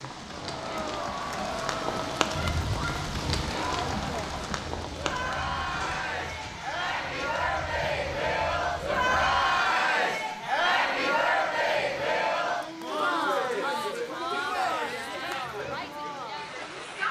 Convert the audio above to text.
(no speech)